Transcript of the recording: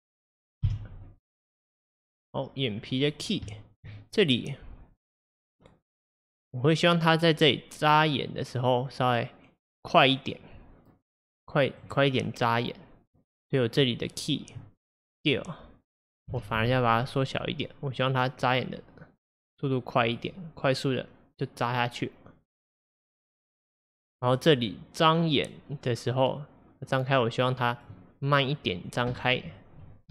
哦，眼皮的 key 这里，我会希望它在这里眨眼的时候稍微快一点，快一点眨眼。所以我这里的 key scale， 我反而要把它缩小一点，我希望它眨眼的速度快一点，快速的就眨下去。然后这里张眼的时候张开，我希望它慢一点张开，